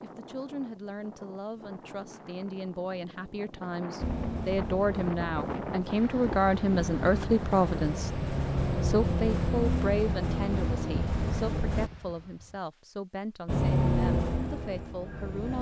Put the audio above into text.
If the children had learned to love and trust the Indian boy in happier times, they adored him now, and came to regard him as an earthly providence. So faithful, brave, and tender was he, so forgetful of himself, so bent on saving them. The faithful, Haroun